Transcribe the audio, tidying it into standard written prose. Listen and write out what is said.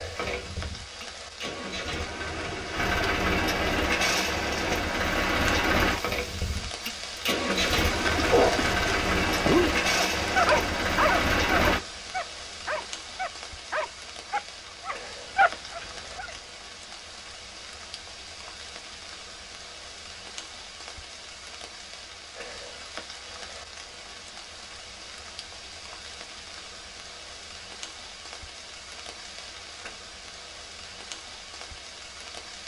(no speech)